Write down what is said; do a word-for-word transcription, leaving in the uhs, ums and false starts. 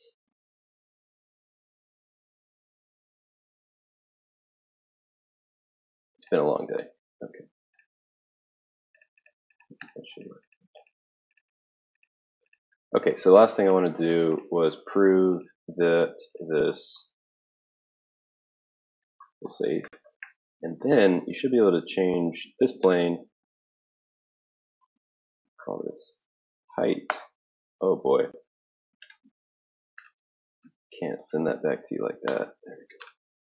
It's been a long day. Okay. That should work. Okay, so the last thing I want to do was prove that this is safe. And then you should be able to change this plane. Call this height. Oh boy. Can't send that back to you like that. There we go.